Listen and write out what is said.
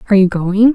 Are you going?